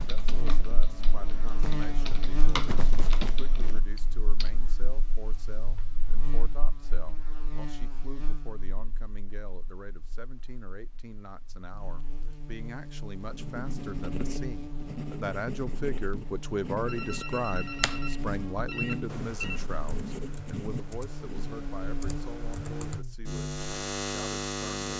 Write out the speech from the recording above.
vessel is thus, by the consummation of these orders, quickly reduced to her mainsail, foresail, and foretopsail, while she flew before the oncoming gale at the rate of 17 or 18 knots an hour, being actually much faster than the sea. That agile figure, which we have already described, sprang lightly into the mizzen shrouds, and with a voice that was heard by every soul on board the Sea Witch, shouted sternly,